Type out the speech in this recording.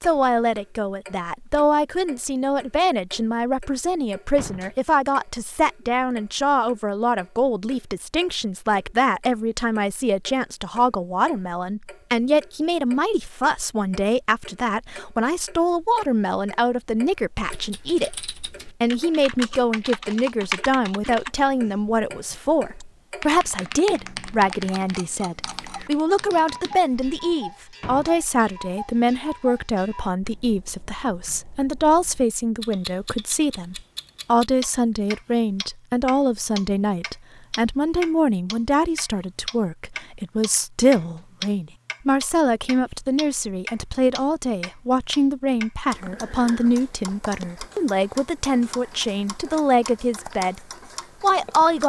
So I let it go at that, though I couldn't see no advantage in my representing a prisoner if I got to sat down and chaw over a lot of gold leaf distinctions like that every time I see a chance to hog a watermelon. And yet he made a mighty fuss one day after that when I stole a watermelon out of the nigger patch and eat it. And he made me go and give the niggers a dime without telling them what it was for. Perhaps I did, Raggedy Andy said. We will look around the bend and the eave. All day Saturday the men had worked out upon the eaves of the house, and the dolls facing the window could see them. All day Sunday it rained, and all of Sunday night, and Monday morning when Daddy started to work, it was still raining. Marcella came up to the nursery and played all day, watching the rain patter upon the new tin gutter. Leg with a 10-foot chain to the leg of his bed. Why, all you got